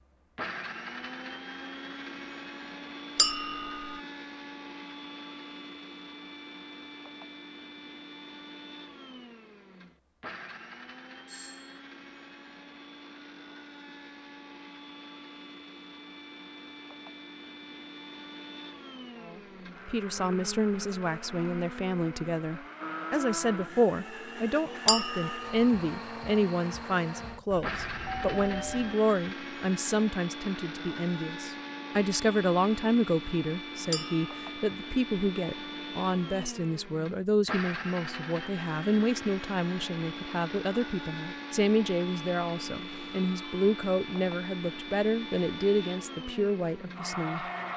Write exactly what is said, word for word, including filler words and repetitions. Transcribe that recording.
Peter saw Mister and Missus Waxwing and their family together. As I said before, I don't often envy anyone's fine clothes, but when I see glory, I'm sometimes tempted to be envious. I discovered a long time ago, Peter, said he, that the people who get on best in this world are those who make the most of what they have and waste no time wishing they could have what other people have. Sammy Jay was there also, and his blue coat never had looked better than it did against the pure white of the snow.